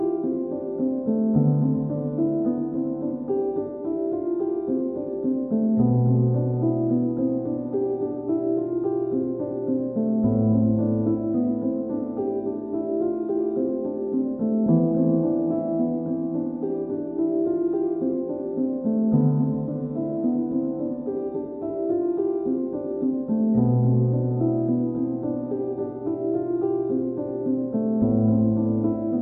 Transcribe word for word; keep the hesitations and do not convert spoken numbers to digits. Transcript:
(no speech)